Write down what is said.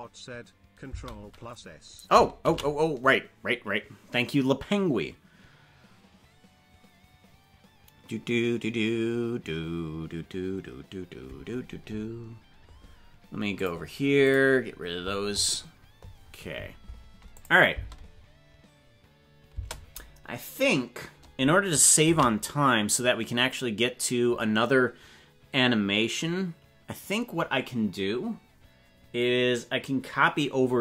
said Control+S. Oh, right. Thank you, Lepengui. Let me go over here, get rid of those. Okay. Alright. I think, in order to save on time so that we can actually get to another animation, I think what I can do is I can copy over